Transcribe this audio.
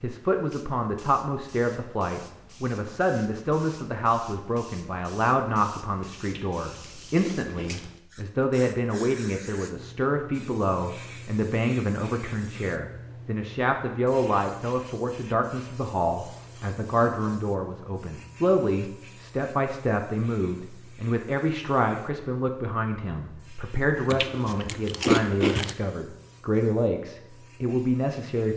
His foot was upon the topmost stair of the flight, when of a sudden the stillness of the house was broken by a loud knock upon the street door. Instantly, as though they had been awaiting it, there was a stir of feet below, and the bang of an overturned chair. Then a shaft of yellow light fell athwart the darkness of the hall, as the guard-room door was opened. Slowly, step by step, they moved, and with every stride Crispin looked behind him, prepared to rest the moment he had finally discovered Greater Lakes. It will be necessary